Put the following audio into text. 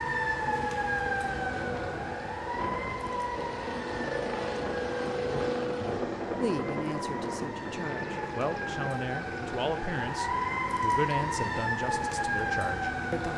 Plead in answer to such a charge. Well, Challoner, to all appearance, your good aunts have done justice to their charge.